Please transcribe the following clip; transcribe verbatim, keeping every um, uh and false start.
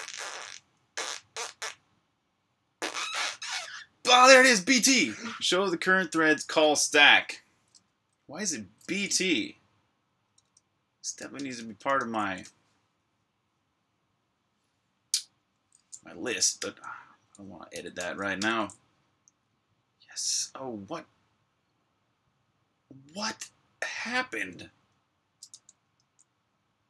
Oh, there it is, B T. Show the current threads call stack. Why is it B T? This definitely needs to be part of my my list, but I don't want to edit that right now. Yes. Oh, what? What happened?